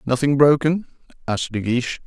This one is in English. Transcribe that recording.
Nothing broken? asked De Guiche.